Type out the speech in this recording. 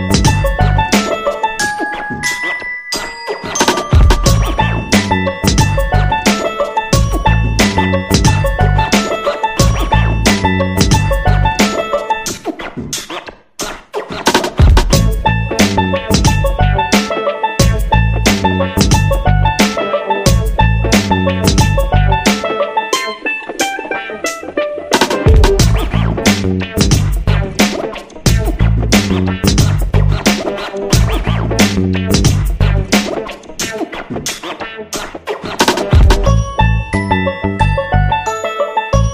(no speech)